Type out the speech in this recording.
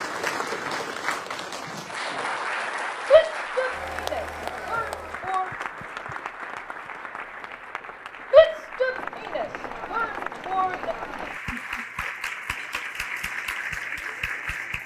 (no speech)